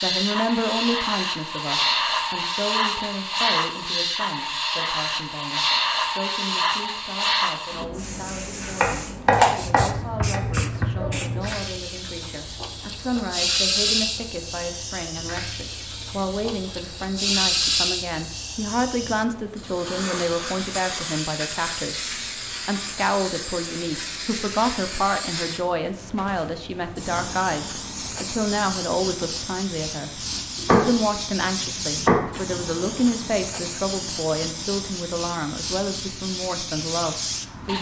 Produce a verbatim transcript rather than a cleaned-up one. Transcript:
Let him remember only kindness of us, and so return us sorrow into his friends, said Parson Bennett, stroking the sleek soft head that always towered before him with a docile reverence shown to no other living creature. At sunrise they hid in a thicket by a spring and rested, while waiting for the friendly night to come again. He hardly glanced at the children when they were pointed out to him by their captors, and scowled at poor Eunice, who forgot her part in her joy and smiled as she met the dark eyes that till now had always looked kindly at her. Reuben watched him anxiously, for there was a look in his face that troubled the boy and filled him with alarm as well as with remorse and love.